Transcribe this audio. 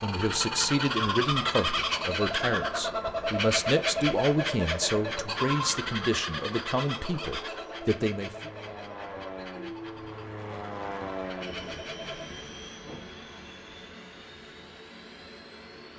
when we have succeeded in ridding Carthage of her tyrants, we must next do all we can so to raise the condition of the common people that they may